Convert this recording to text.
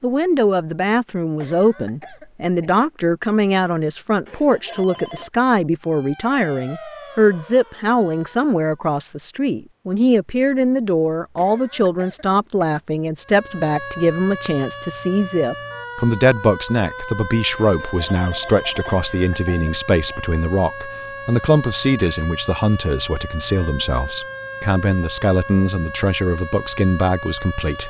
The window of the bathroom was open, and the doctor, coming out on his front porch to look at the sky before retiring, heard Zip howling somewhere across the street. When he appeared in the door, all the children stopped laughing and stepped back to give him a chance to see Zip. From the dead buck's neck, the babeesh rope was now stretched across the intervening space between the rock and the clump of cedars in which the hunters were to conceal themselves. The cabin, the skeletons, and the treasure of the buckskin bag was complete.